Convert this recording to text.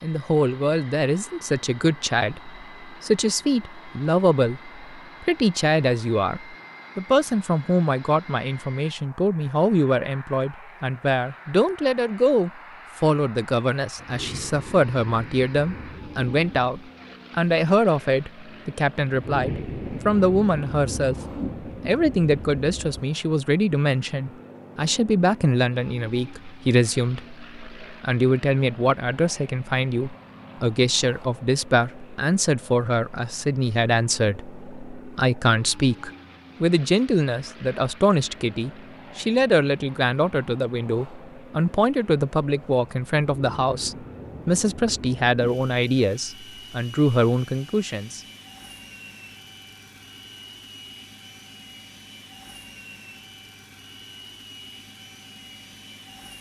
In the whole world, there isn't such a good child. Such a sweet, lovable, pretty child as you are. The person from whom I got my information told me how you were employed and where. Don't let her go, followed the governess as she suffered her martyrdom and went out. And I heard of it, the captain replied, from the woman herself. Everything that could distress me she was ready to mention. I shall be back in London in a week, he resumed. And you will tell me at what address I can find you. A gesture of despair answered for her as Sydney had answered. I can't speak. With a gentleness that astonished Kitty, she led her little granddaughter to the window and pointed to the public walk in front of the house. Mrs. Presty had her own ideas and drew her own conclusions.